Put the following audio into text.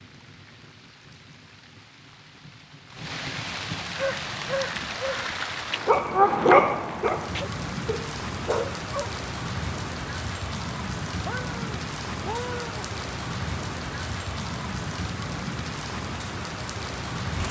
(no speech)